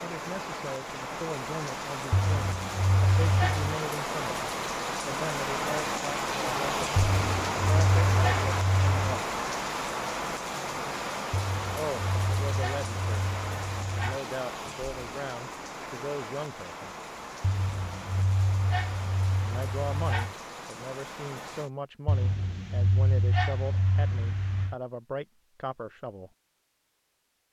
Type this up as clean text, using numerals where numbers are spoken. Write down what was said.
It is necessary for the full enjoyment of these things that they should be made in summer, for them it is all part of the Oh, it was a register. No doubt golden ground to those young persons. And I draw money, but never seen so much money as when it is shoveled at me out of a bright copper shovel.